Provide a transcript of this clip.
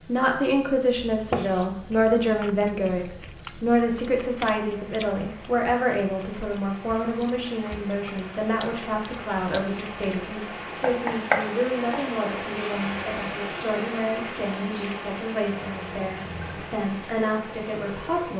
Not the Inquisition of Seville, nor the German Weltkrieg, nor the secret societies of Italy were ever able to put a more formidable machinery in motion than that which cast a cloud over the state of peace. There seems to be really nothing more that can be done against the extraordinary extent and deep that the lace in there. And asked if it were possible